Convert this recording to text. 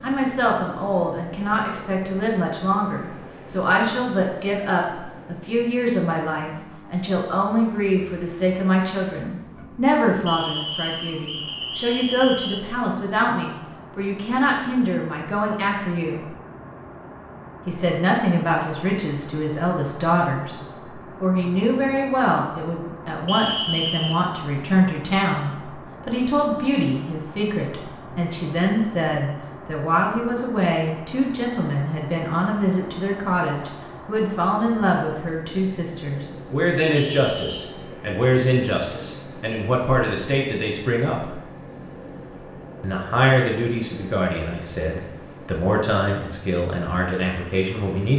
I myself am old and cannot expect to live much longer, so I shall but give up a few years of my life, and shall only grieve for the sake of my children. Never, father, cried Beauty, shall you go to the palace without me, for you cannot hinder my going after you. He said nothing about his riches to his eldest daughters, for he knew very well it would at once make them want to return to town. But he told Beauty his secret, and she then said that while he was away, 2 gentlemen had been on a visit to their cottage who had fallen in love with her 2 sisters. Where then is justice, and where is injustice, and in what part of the state did they spring up? And the higher the duties of the guardian, I said, the more time and skill and art and application will be needed.